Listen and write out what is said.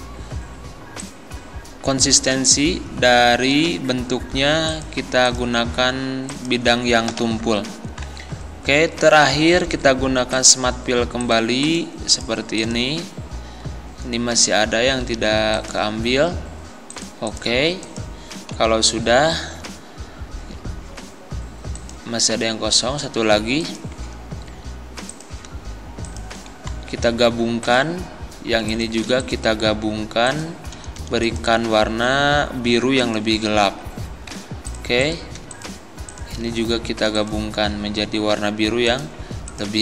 Konsistensi dari bentuknya kita gunakan bidang yang tumpul. Oke, terakhir kita gunakan smart fill kembali seperti ini. Ini masih ada yang tidak keambil. Oke, kalau sudah, masih ada yang kosong, satu lagi. Kita gabungkan, yang ini juga kita gabungkan, berikan warna biru yang lebih gelap. Oke, ini juga kita gabungkan menjadi warna biru yang lebih